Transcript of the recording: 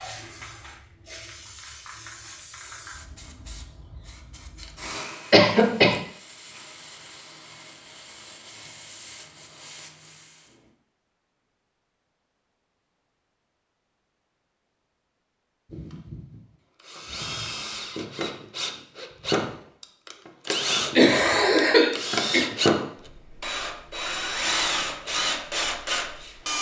(no speech)